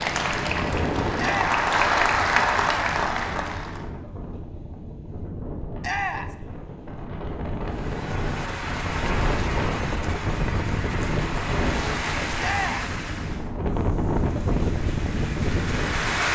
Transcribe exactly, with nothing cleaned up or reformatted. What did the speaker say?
(no speech)